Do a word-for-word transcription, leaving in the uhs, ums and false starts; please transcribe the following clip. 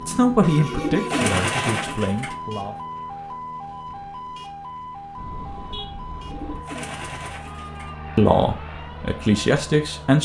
It's nobody in particular, he explained, laugh. Law, Ecclesiastics and